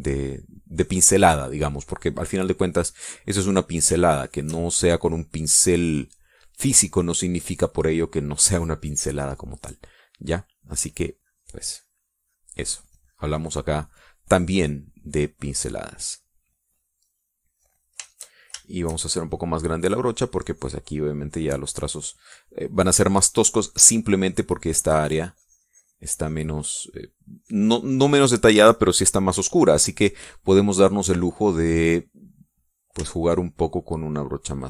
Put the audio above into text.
pincelada, digamos, porque al final de cuentas eso es una pincelada. Que no sea con un pincel físico no significa por ello que no sea una pincelada como tal, ¿ya? Así que, pues, eso. Hablamos acá también de pinceladas. Y vamos a hacer un poco más grande la brocha porque pues aquí obviamente ya los trazos van a ser más toscos simplemente porque esta área está menos, no menos detallada, pero sí está más oscura. Así que podemos darnos el lujo de pues jugar un poco con una brocha más